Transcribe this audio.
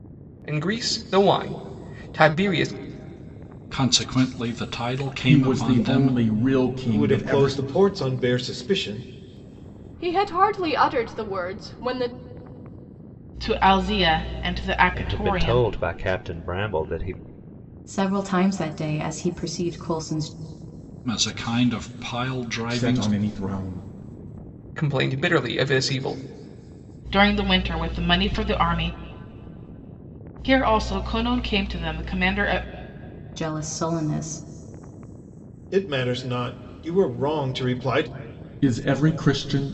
In Greece, the wine. Tiberius. Consequently, the title came upon them. He was the only real king who would have closed the ports on bare suspicion. He had hardly uttered the words when the... To Alzea and to the Acatorian. It had been told by Captain Bramble that he... Several times that day as he perceived Coulson's... As a kind of pile-driving... Set on any throne. Complained bitterly of this evil. During the winter with the money for the army. Here also Conon came to them, the commander of... Jealous sullenness. It matters not. You were wrong to reply. Is every Christian